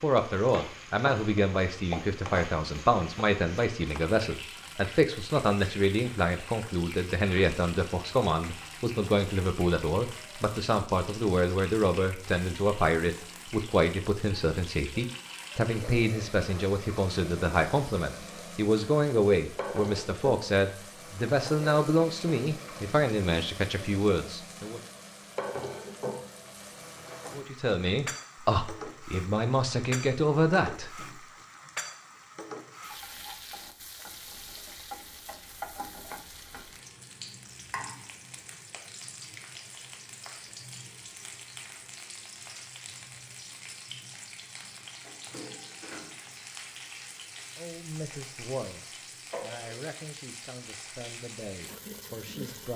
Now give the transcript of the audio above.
For after all, a man who began by stealing £55,000 might end by stealing a vessel, and Fix was not unnecessarily inclined to conclude that the Henrietta under Fox command was not going to Liverpool at all, but to some part of the world where the robber, turned into a pirate, would quietly put himself in safety. Having paid his passenger what he considered a high compliment, he was going away, where Mr. Fogg said, "The vessel now belongs to me." He finally managed to catch a few words. "What you tell me?" "Ah, if my master can get over that." Oh, Mrs. Worrell, I reckon she's come to spend the day, for she's